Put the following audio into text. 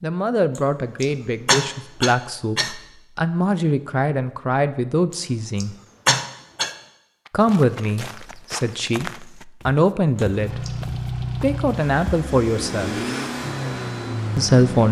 The mother brought a great big dish of black soup, and Marjorie cried and cried without ceasing. "Come with me," said she, and opened the lid. "Take out an apple for yourself." The cell phone